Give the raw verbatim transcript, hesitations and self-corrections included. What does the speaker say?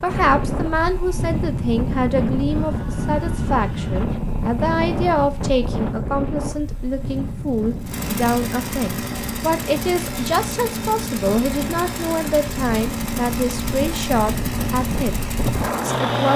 Perhaps the man who said the thing had a gleam of satisfaction at the idea of taking a complacent-looking fool down a peg. But it is just as possible he did not know at that time that his stray shot had hit. It was